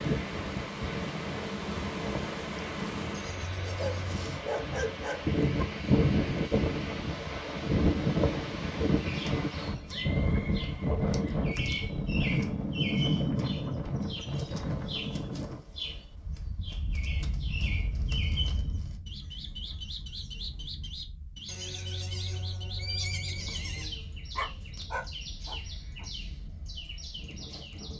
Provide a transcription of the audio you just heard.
(no speech)